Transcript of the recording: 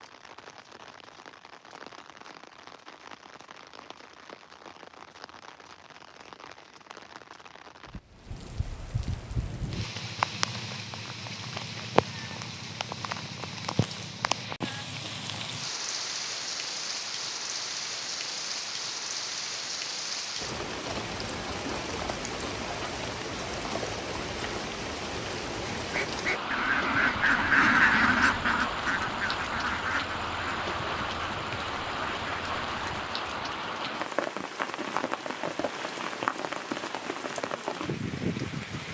(no speech)